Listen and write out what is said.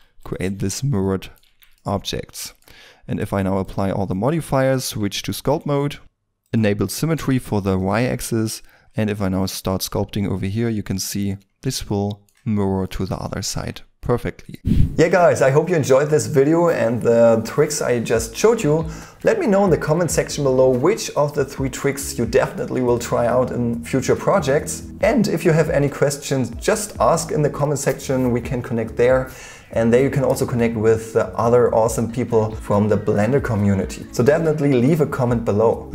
create this mirrored objects. And if I now apply all the modifiers, switch to sculpt mode, enable symmetry for the y-axis, and if I now start sculpting over here, you can see this will mirror to the other side perfectly. Yeah guys, I hope you enjoyed this video and the tricks I just showed you. Let me know in the comment section below which of the 3 tricks you definitely will try out in future projects. And if you have any questions, just ask in the comment section, we can connect there. And there you can also connect with the other awesome people from the Blender community. So definitely leave a comment below.